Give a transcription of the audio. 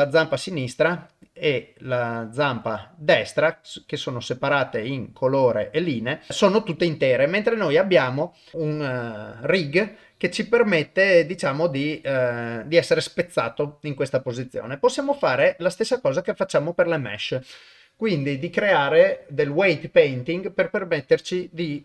la zampa sinistra e la zampa destra, che sono separate in colore e linee, sono tutte intere, mentre noi abbiamo un rig che ci permette, diciamo, di essere spezzato in questa posizione. Possiamo fare la stessa cosa che facciamo per le mesh, quindi di creare del weight painting per permetterci di